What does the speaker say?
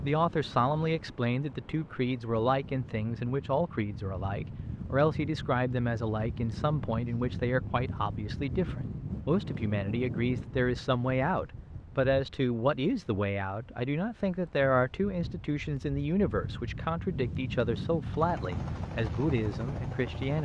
The author solemnly explained that the two creeds were alike in things in which all creeds are alike, or else he described them as alike in some point in which they are quite obviously different. Most of humanity agrees that there is some way out, but as to what is the way out, I do not think that there are two institutions in the universe which contradict each other so flatly as Buddhism and Christianity.